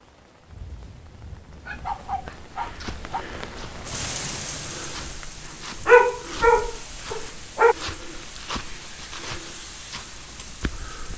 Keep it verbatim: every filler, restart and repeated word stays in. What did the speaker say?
(no speech)